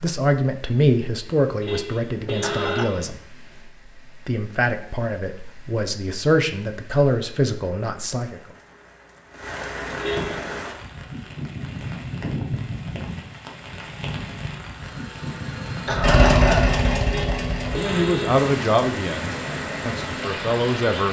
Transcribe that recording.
This argument to me historically was directed against idealism. The emphatic part of it was the assertion that the color is physical, not psychical. And then he was out of a job again. That's for a fellow as ever.